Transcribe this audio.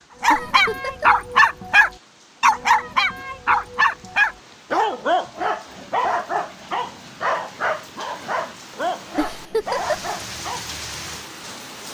(no speech)